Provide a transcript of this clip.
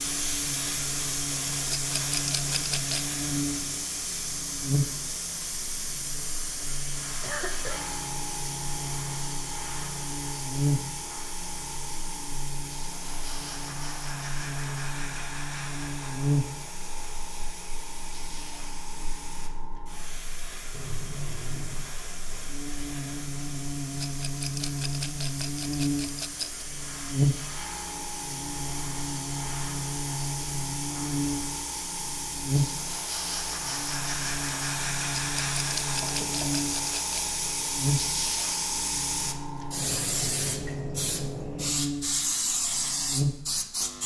(no speech)